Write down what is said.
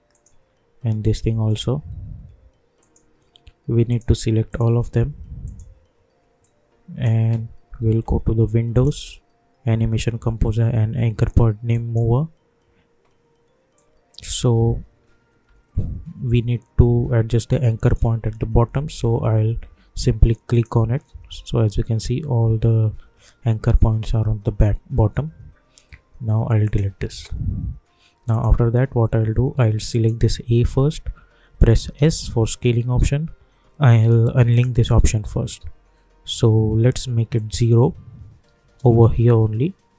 and this thing also. We need to select all of them, and we'll go to the Windows, Animation Composer and Anchor Point Name Mover. So we need to adjust the anchor point at the bottom, so I'll simply click on it. So as you can see, all the anchor points are on the bottom. Now I'll delete this. Now after that, what I'll do, I'll select this A first, press S for scaling option. I'll unlink this option first. So let's make it 0 over here only.